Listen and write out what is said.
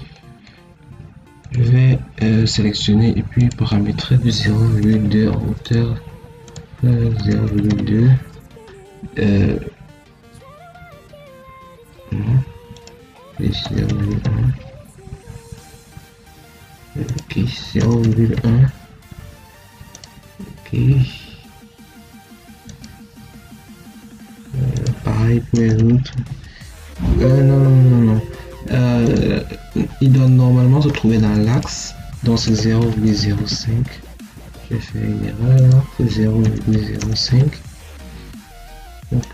Je vais sélectionner et puis paramétrer de 0,2 en hauteur, 0,2. Ici 0,1. Ok, 0,1. Ok. Pareil pour les autres. Non. Il doit normalement se trouver dans l'axe, donc c'est 0,05. J'ai fait une erreur, c'est 0,05.